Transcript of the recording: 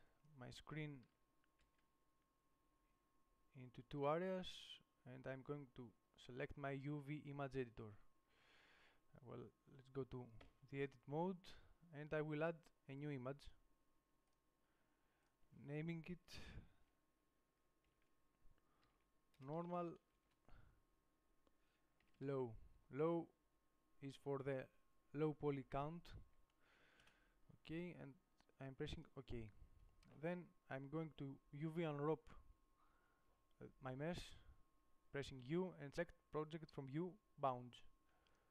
my screen into two areas, and I'm going to select my UV image editor. Well, let's go to the edit mode, and I will add a new image, naming it normal low. Low is for the low poly count. Okay, and I'm pressing OK. Then I'm going to UV unwrap my mesh, pressing U, and select project from U, bounds.